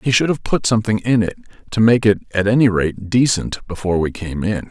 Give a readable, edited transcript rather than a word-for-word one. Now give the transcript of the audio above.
He should have put something in it to make it, at any rate, decent before we came in.